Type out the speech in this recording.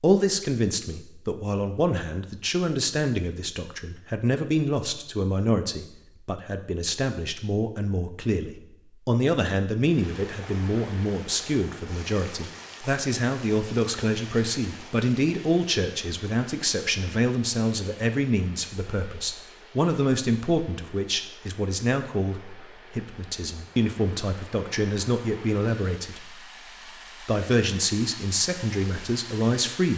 All this convinced me that while on one hand the true understanding of this doctrine had never been lost to a minority, but had been established more and more clearly, on the other hand the meaning of it had been more and more obscured for the majority. That is how the orthodox clergy proceed. But indeed all churches without exception avail themselves of every means for the purpose, one of the most important of which is what is now called hypnotism. Uniform type of doctrine has not yet been elaborated. Divergencies in secondary matters arise freely